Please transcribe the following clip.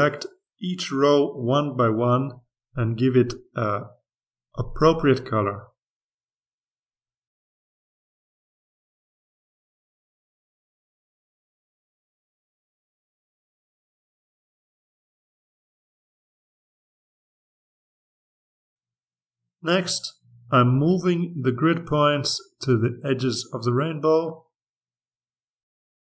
select each row one by one and give it an appropriate color. Next, I'm moving the grid points to the edges of the rainbow.